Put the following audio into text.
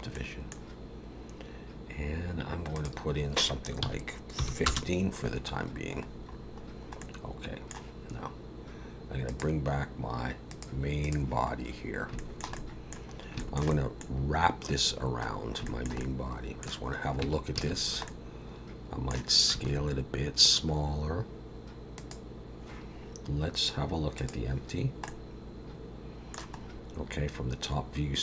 division. And I'm going to put in something like 15 for the time being. Okay, now I'm going to bring back my main body here. I'm going to wrap this around my main body. I just want to have a look at this. I might scale it a bit smaller. Let's have a look at the empty. Okay, from the top view,